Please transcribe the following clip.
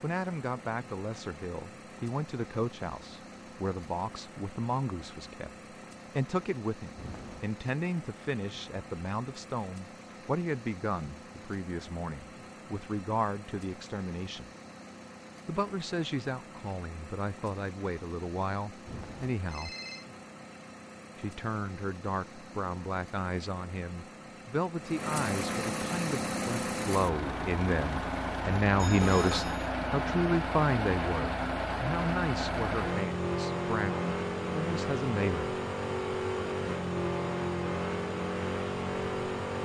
When Adam got back to Lesser Hill, he went to the coach house, where the box with the mongoose was kept, and took it with him, intending to finish at the mound of stone what he had begun the previous morning, with regard to the extermination. The butler says she's out calling, but I thought I'd wait a little while. Anyhow. She turned her dark brown-black eyes on him, velvety eyes with a kind of bright glow in them, and now he noticed how truly fine they were, and how nice were her hands, brown, almost as a maiden.